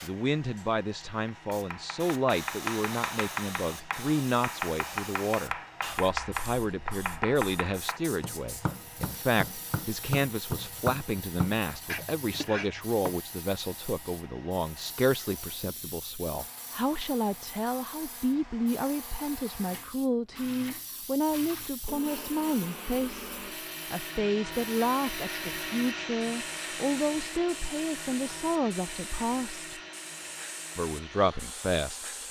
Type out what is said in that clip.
The wind had by this time fallen so light that we were not making above 3 knots way through the water, whilst the pirate appeared barely to have steerage way. In fact, his canvas was flapping to the mast with every sluggish roll which the vessel took over the long, scarcely perceptible swell. How shall I tell how deeply I repented my cruelty when I looked upon her smiling face, a face that laughed at the future, although still pale from the sorrows of the past. The river was dropping fast,